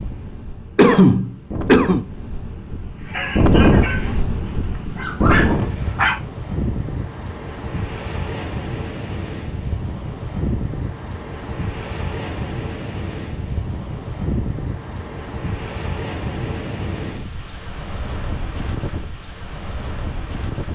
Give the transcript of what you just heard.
(no speech)